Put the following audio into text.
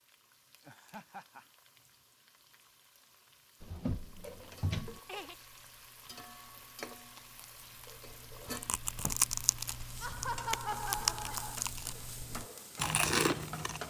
(no speech)